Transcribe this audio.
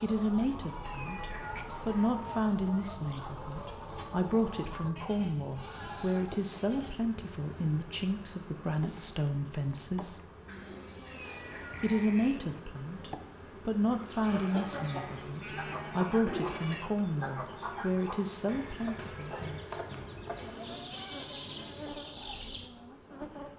It is a native plant, but not found in this neighbourhood. I brought it from Cornwall, where it is so plentiful in the chinks of the granite stone fences. It is a native plant, but not found in this neighbourhood. I brought it from Cornwall, where it is so plentiful here.